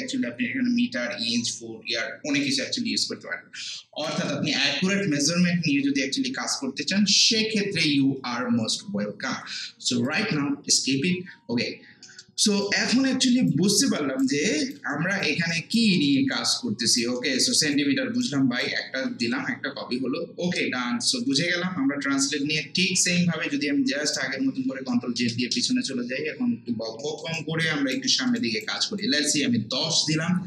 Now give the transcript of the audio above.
Actually আপনি এখানে metre, inch, foot, ইয়ার অনেক কিছু অ্যাকচুয়ালি ইউজ করতে পারবেন। অর্থাৎ আপনি অ্যাকুরেট মেজারমেন্ট নিয়ে যদি অ্যাকচুয়ালি কাজ করতে চান সেক্ষেত্রে you R most welcome. So right now skip it. Okay, so এখন অ্যাকচুয়ালি বুঝতে পারলাম যে আমরা এখানে কি নিয়ে কাজ করতেছি। ওকে, সো সেন্টিমিটার বুঝলাম ভাই, একটা দিলাম, একটা কপি হলো। ওকে, ডান। সো বুঝে গেলাম আমরা ট্রান্সলেট নিয়ে। ঠিক সেম ভাবে যদি আমি জাস্ট আগের মতন করে কন্ট্রোল জেড দিয়ে পিছনে চলে যাই, এখন একটু কম করে আমরা একটু সামনের দিকে কাজ করি। লেটস সি আমি 10 দিলাম।